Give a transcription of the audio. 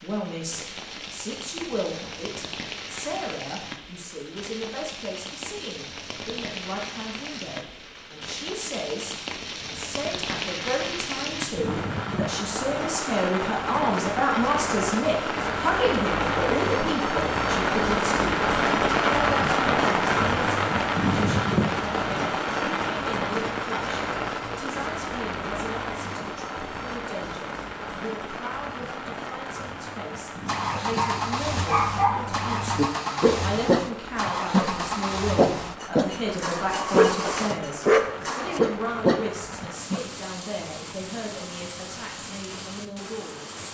Well, miss, since you will have it, Sarah, you see, was in the best place for seeing, being at the right-hand window, and she says, and said at the very time too, that she saw Miss Hare with her arms about master's neck, hugging him before all the people she couldn't speak, and held her tongue out to the letter till she could get her breath, feeling a little flushed, but his eyes gleamed as in answer to the trifling of danger, and with a proud look of defiance on his face that made her tremble and introduced. I left and carried up to the small room at the head of the back flight of stairs, giving them round wrists and a skip down there if they heard any attack made at the mill doors.